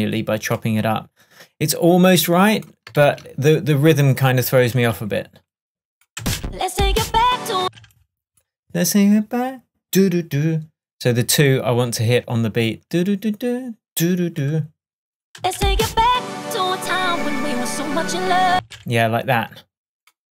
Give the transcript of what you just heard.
by chopping it up. It's almost right, but the rhythm kind of throws me off a bit. Let's take it back to... Let's take it back. Do do do. So the 2 I want to hit on the beat. Do do do do do do do. Let's take it back to a time when we were so much in love. Yeah, like that.